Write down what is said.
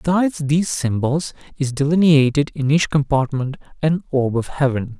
Besides these symbols is delineated in each compartment an orb of heaven.